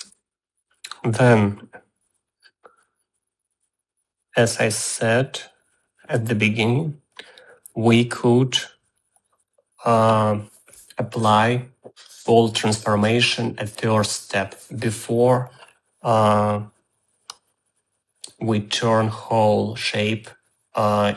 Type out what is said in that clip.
Then, as I said at the beginning, we could apply fold transformation at first step before we turn whole shape